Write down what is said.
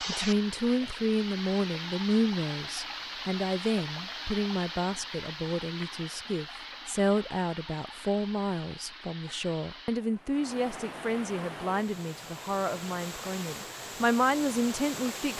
Between 2 and 3 in the morning the moon rose, and I then, putting my basket aboard a little skiff, sailed out about 4 miles from the shore. A kind of enthusiastic frenzy had blinded me to the horror of my employment. My mind was intently fixed